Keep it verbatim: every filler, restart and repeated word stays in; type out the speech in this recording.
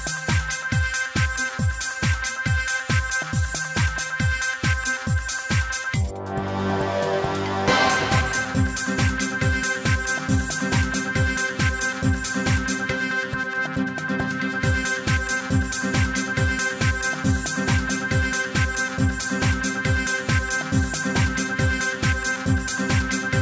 (no speech)